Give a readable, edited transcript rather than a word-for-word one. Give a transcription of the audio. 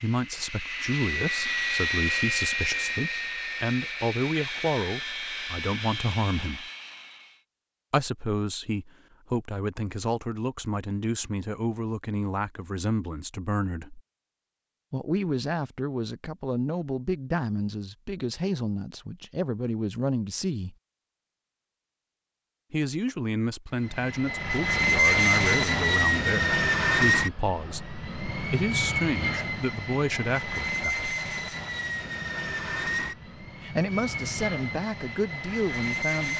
"You might suspect Julius," said Lucy, suspiciously, "and, although we have quarreled, I don't want to harm him. I suppose he hoped I would think his altered looks might induce me to overlook any lack of resemblance to Bernard." "What we was after was a couple of noble big diamonds as big as hazelnuts, which everybody was running to see." "He is usually in Miss Plantagenet's poultry yard, and I rarely go round there." Lucy paused. "It is strange that the boy should act like that." "And it must have set him back a good deal when he found